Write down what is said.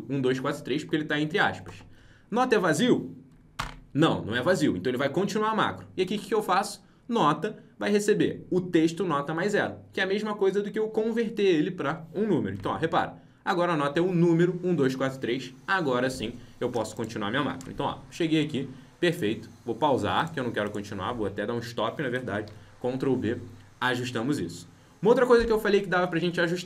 1, 2, 4, 3, porque ele está entre aspas. Nota é vazio? Não, não é vazio. Então, ele vai continuar macro. E aqui, o que eu faço? Nota vai receber o texto nota mais 0, que é a mesma coisa do que eu converter ele para um número. Então, ó, repara, agora a nota é o número 1, 2, 4, 3. Agora sim, eu posso continuar minha macro. Então, ó, cheguei aqui, perfeito. Vou pausar, que eu não quero continuar. Vou até dar um stop, na verdade. Ctrl B, ajustamos isso. Uma outra coisa que eu falei que dava para a gente ajustar